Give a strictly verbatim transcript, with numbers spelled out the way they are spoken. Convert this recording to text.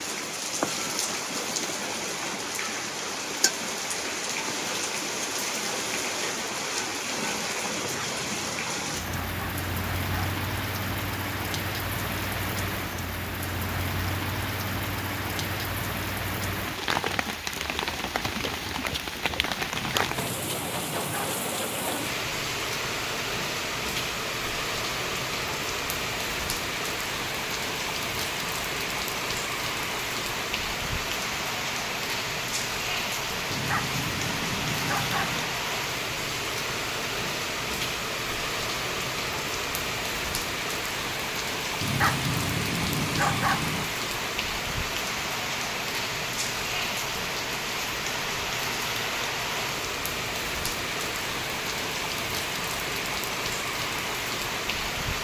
(no speech)